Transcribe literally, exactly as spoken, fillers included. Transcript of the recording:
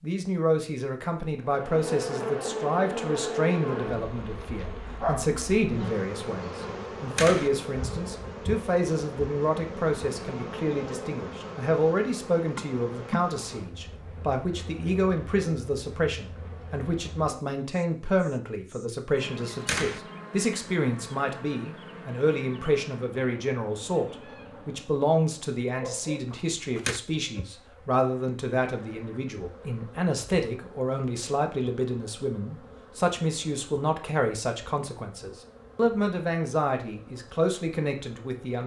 These neuroses are accompanied by processes that strive to restrain the development of fear and succeed in various ways. In phobias, for instance, two phases of the neurotic process can be clearly distinguished. I have already spoken to you of the counter-siege, by which the ego imprisons the suppression, and which it must maintain permanently for the suppression to subsist. This experience might be an early impression of a very general sort, which belongs to the antecedent history of the species, rather than to that of the individual. In anesthetic or only slightly libidinous women, such misuse will not carry such consequences. The development of anxiety is closely connected with the